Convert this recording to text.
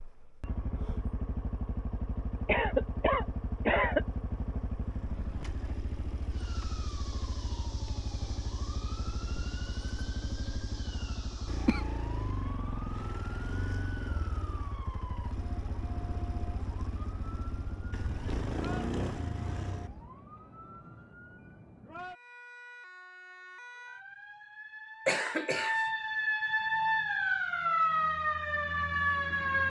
(no speech)